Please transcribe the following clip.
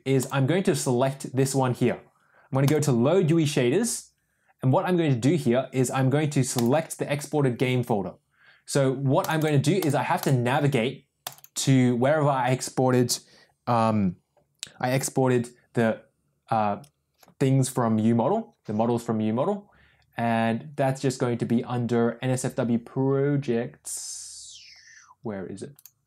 is I'm going to select this one here. I'm going to go to Load UI Shaders, and what I'm going to do here is I'm going to select the exported game folder. So what I'm going to do is I have to navigate to wherever I exported the things from UModel, the models from UModel, and that's just going to be under NSFW projects. Where is it?